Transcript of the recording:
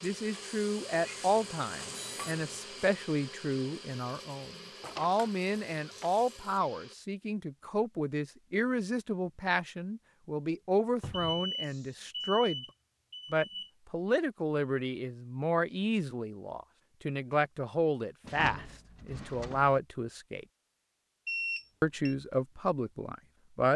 This is true at all times, and especially true in our own. All men and all powers seeking to cope with this irresistible passion will be overthrown and destroyed. But political liberty is more easily lost. To neglect to hold it fast is to allow it to escape. Virtues of public life.